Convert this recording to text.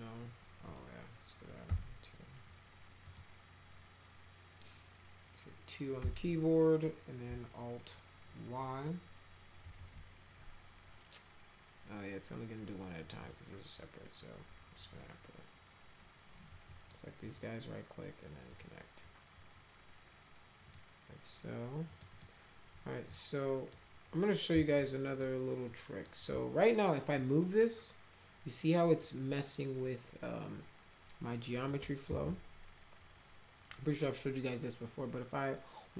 No. Oh yeah, let's go down to 2 on the keyboard and then Alt Y. Oh yeah, it's only gonna do one at a time because these are separate, so I'm just gonna have to select these guys, right click, and then connect. Like so. Alright, so I'm gonna show you guys another little trick. So right now, if I move this, you see how it's messing with my geometry flow. I'm pretty sure I've showed you guys this before, but if I